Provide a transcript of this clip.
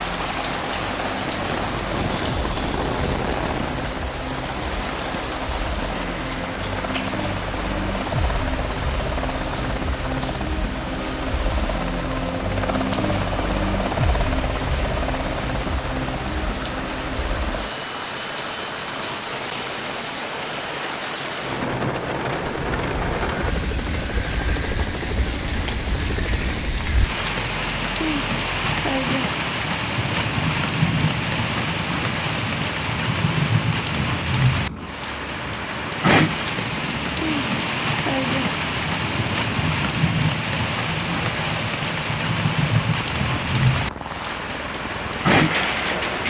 (no speech)